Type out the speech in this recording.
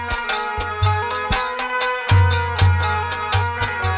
(no speech)